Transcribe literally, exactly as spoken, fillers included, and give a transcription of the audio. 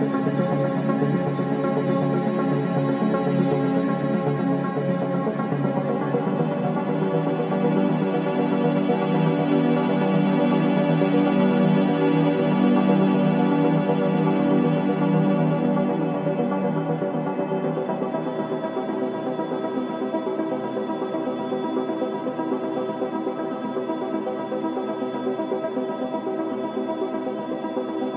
(no speech)